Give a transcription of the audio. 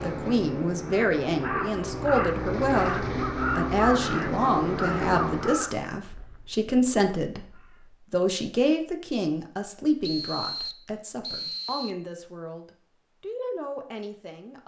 The queen was very angry and scolded her well, but as she longed to have the distaff, she consented, though she gave the king a sleeping draught at supper. Long in this world, do you know anything